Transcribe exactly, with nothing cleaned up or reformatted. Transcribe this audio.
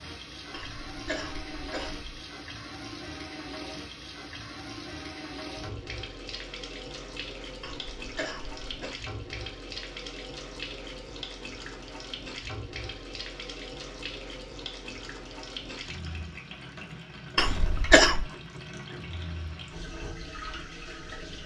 (no speech)